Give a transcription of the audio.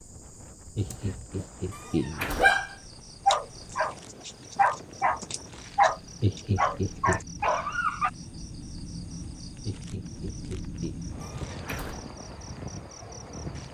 (no speech)